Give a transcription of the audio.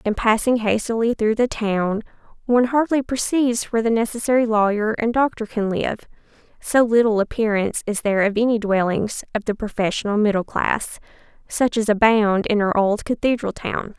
and passing hastily through the town, one hardly perceives where the necessary lawyer and doctor can live. So little appearance is there of any dwellings of the professional middle class, such as abound in our old cathedral town.